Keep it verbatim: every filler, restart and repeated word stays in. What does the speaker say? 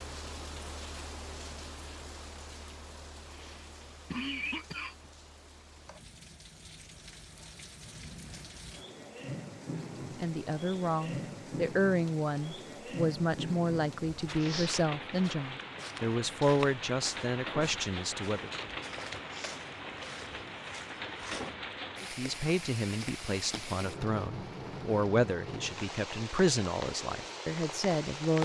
And the other wrong. The erring one was much more likely to be herself than John. There was forward just then a question as to whether fees paid to him and be placed upon a throne, or whether he should be kept in prison all his life. There had said of Lord